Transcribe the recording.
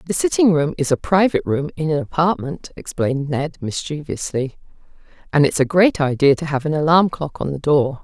"The sitting room is a private room in an apartment," explained Ned mischievously. "And it's a great idea to have an alarm clock on the door."